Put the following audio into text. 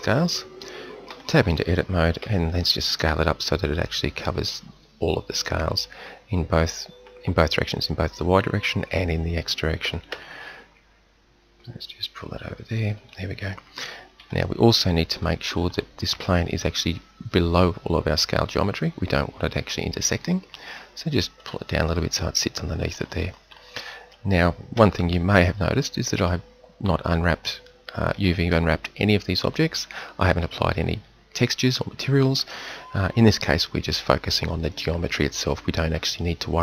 scales. Tab into edit mode and let's just scale it up so that it actually covers all of the scales in both directions, in both the Y direction and in the X direction. Let's just pull that over there. There we go. Now we also need to make sure that this plane is actually below all of our scale geometry. We don't want it actually intersecting. So just pull it down a little bit so it sits underneath it there. Now one thing you may have noticed is that I have not unwrapped, UV unwrapped any of these objects. I haven't applied any textures or materials. In this case we're just focusing on the geometry itself. We don't actually need to worry